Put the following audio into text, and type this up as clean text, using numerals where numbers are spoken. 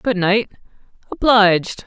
Good night. Obliged.